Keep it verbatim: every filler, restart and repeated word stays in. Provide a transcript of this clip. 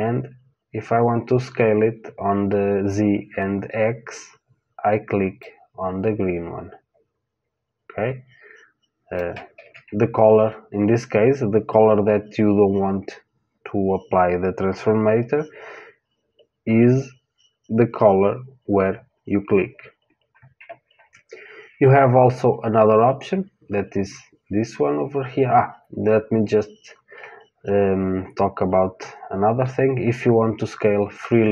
And if I want to scale it on the Z and X, I click on the green one. Okay, uh, the color, in this case, the color that you don't want to apply the transformator is the color where you click. You have also another option, that is this one over here. Ah, let me just um, talk about another thing. If you want to scale freely